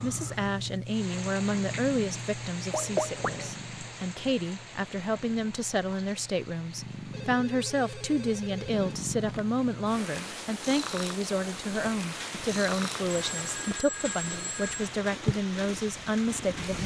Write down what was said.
Mrs. Ashe and Amy were among the earliest victims of seasickness, and Katie, after helping them to settle in their staterooms, found herself too dizzy and ill to sit up a moment longer, and thankfully resorted to her own foolishness, and took the bundle, which was directed in Rose's unmistakable